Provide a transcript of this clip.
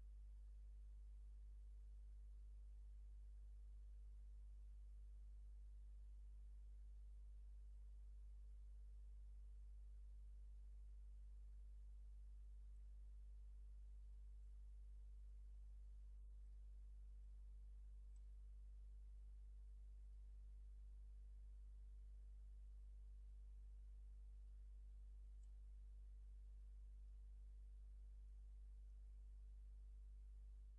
(no speech)